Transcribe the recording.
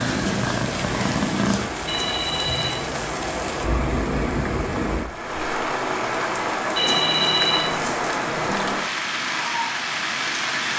(no speech)